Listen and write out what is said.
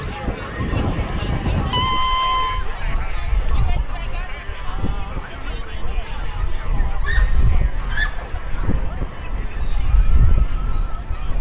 (no speech)